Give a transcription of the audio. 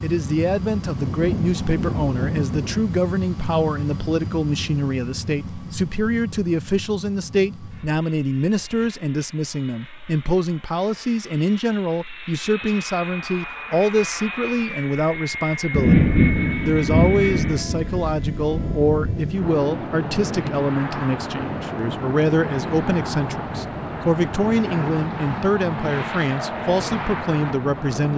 It is the advent of the great newspaper owner as the true governing power in the political machinery of the state, superior to the officials in the state, nominating ministers and dismissing them, imposing policies, and in general, usurping sovereignty, all this secretly and without responsibility. There is always the psychological, or, if you will, artistic element in exchangers, or rather as open eccentrics. For Victorian England and Third Empire France falsely proclaimed the representative